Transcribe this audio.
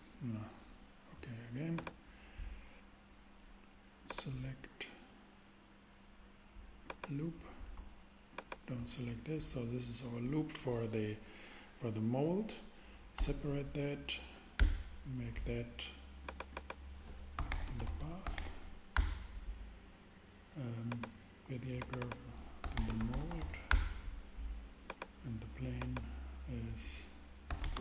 Okay, again select loop, don't select this. So this is our loop for the mold. Separate that, make that the path, radial curve and the mold, and the plane is